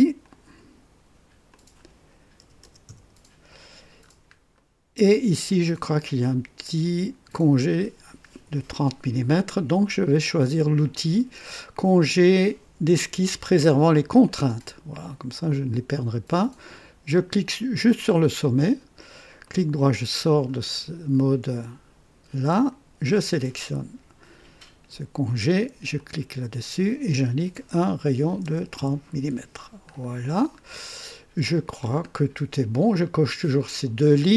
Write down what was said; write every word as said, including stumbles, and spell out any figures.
Et ici, je crois qu'il y a un petit congé de trente millimètres, donc je vais choisir l'outil congé d'esquisse préservant les contraintes. Voilà, comme ça je ne les perdrai pas. Je clique juste sur le sommet, clic droit, je sors de ce mode là, je sélectionne ce congé, je clique là-dessus et j'indique un rayon de trente millimètres. Voilà, je crois que tout est bon, je coche toujours ces deux lignes.